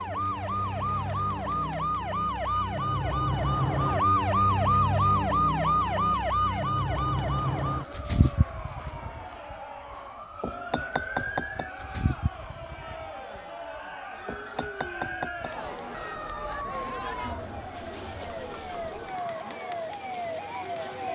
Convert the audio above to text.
(no speech)